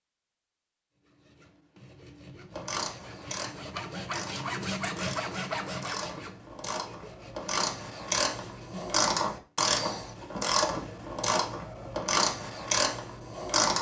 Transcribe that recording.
(no speech)